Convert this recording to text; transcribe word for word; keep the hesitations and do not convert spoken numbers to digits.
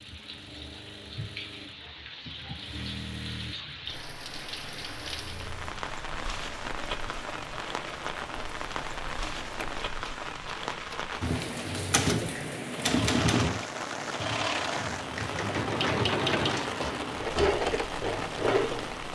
(no speech)